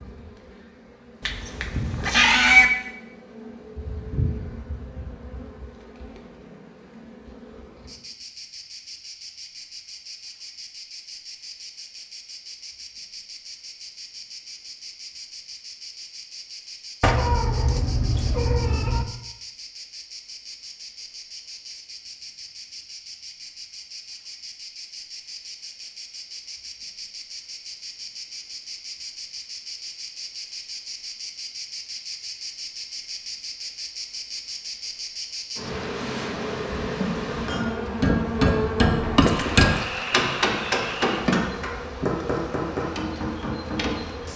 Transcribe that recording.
(no speech)